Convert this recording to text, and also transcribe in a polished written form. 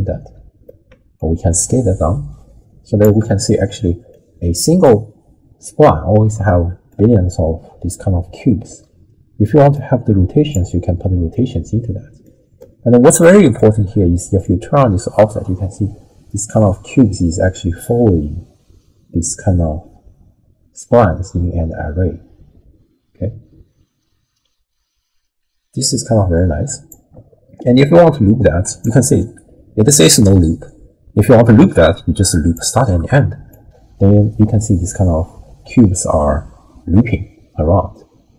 that. Or we can scale that down so that we can see actually a single spline always have billions of these kind of cubes. If you want to have the rotations, you can put the rotations into that. And then what's very important here is if you turn on this offset, you can see this kind of cubes is actually following this kind of splines in an array. Okay, this is kind of very nice. And if you want to loop that, you can see it says no loop. If you want to loop that, you just loop start and end. Then you can see these kind of cubes are looping around.